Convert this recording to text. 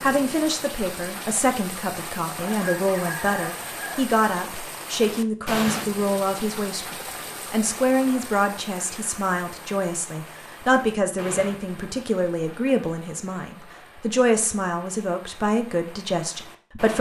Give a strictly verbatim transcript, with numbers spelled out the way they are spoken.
Having finished the paper, a second cup of coffee, and a roll of butter, he got up, shaking the crumbs of the roll off his waistcoat, and squaring his broad chest, he smiled joyously, not because there was anything particularly agreeable in his mind. The joyous smile was evoked by a good digestion, but